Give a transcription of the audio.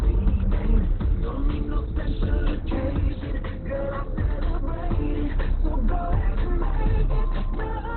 (no speech)